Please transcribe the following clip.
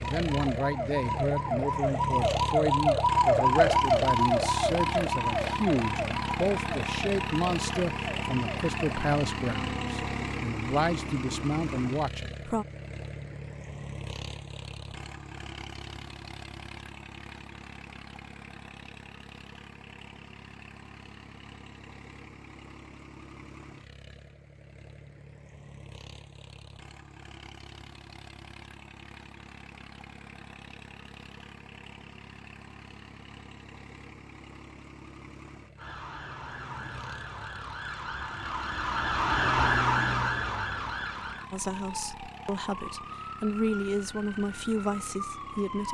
Then one bright day, Bert, motoring toward Croydon, was arrested by the insurgents of a huge, bolster-shaped monster from the Crystal Palace grounds, and obliged to dismount and watch it. As a house or habit, and really is one of my few vices, he admitted.